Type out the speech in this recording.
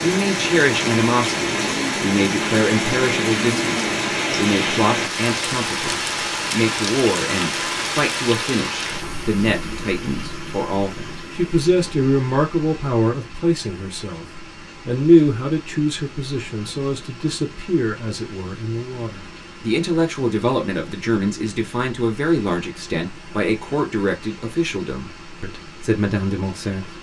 We may cherish animosity. We may declare imperishable distance. We may plot and counterplot, make war and fight to a finish. The net tightens for all that. She possessed a remarkable power of placing herself, and knew how to choose her position so as to disappear, as it were, in the water. The intellectual development of the Germans is defined to a very large extent by a court-directed officialdom, said Madame de Morcerf.